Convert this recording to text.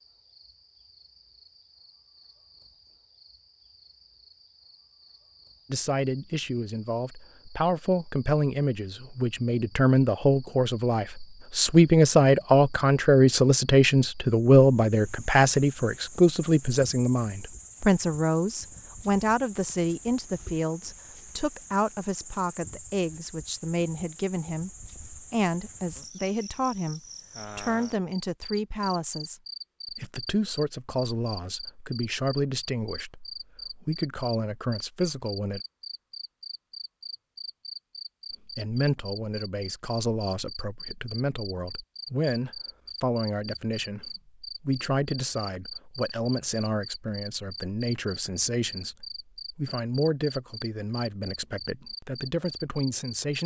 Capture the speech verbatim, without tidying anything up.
Decided issue is involved. Powerful, compelling images which may determine the whole course of life, sweeping aside all contrary solicitations to the will by their capacity for exclusively possessing the mind. Prince arose, went out of the city into the fields, took out of his pocket the eggs which the maiden had given him, and, as they had taught him, uh... turned them into three palaces. If the two sorts of causal laws could be sharply distinguished, we could call an occurrence physical when it and mental when it obeys causal laws appropriate to the mental world. When, following our definition, we try to decide what elements in our experience are of the nature of sensations, we find more difficulty than might have been expected. That the difference between sensation